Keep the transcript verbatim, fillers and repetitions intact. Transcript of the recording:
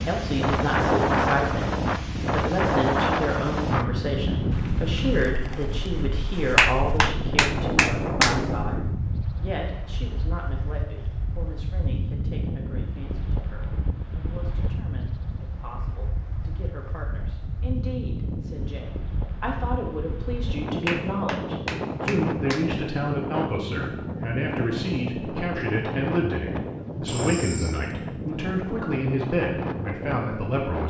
Elsie did not see the excitement, but left them to their own conversation, assured that she would hear all that she cared to know by and by. Yet she was not neglected, for Miss Rennie had taken a great fancy to her, and was determined, if possible, to get her partners. "Indeed," said Jane, "I thought it would have pleased you to give knowledge." Soon they reached the town of Alcocer, and after a siege captured it and lived in it. This awakened the knight, who turned quickly in his bed, and found that the leper was